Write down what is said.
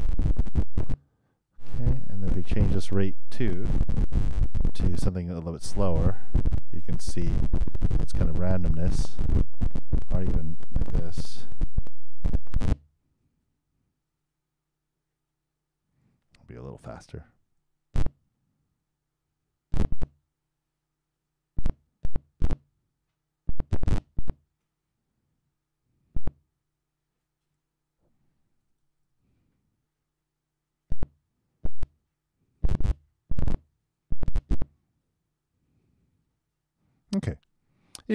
Okay, and if we change this rate 2 to something a little bit slower, you can see its kind of randomness, or even like this. It'll be a little faster. Okay.